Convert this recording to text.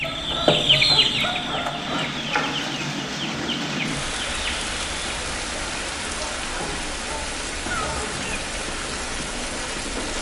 (no speech)